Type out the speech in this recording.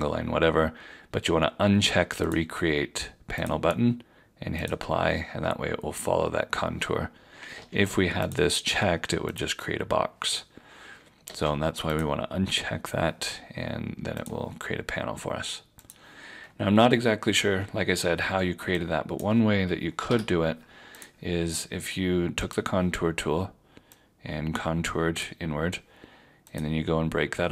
line, whatever, but you want to uncheck the recreate panel button and hit apply, and that way it will follow that contour. If we had this checked, it would just create a box. So that's why we want to uncheck that, and then it will create a panel for us. Now I'm not exactly sure, like I said, how you created that, but one way that you could do it is if you took the contour tool and contoured inward, and then you go and break that